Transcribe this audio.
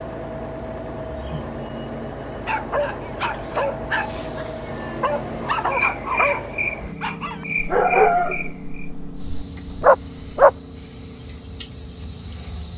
(no speech)